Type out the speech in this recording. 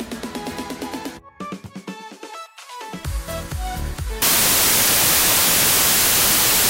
(no speech)